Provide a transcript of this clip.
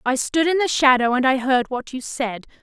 I stood in the shadow and I heard what you said.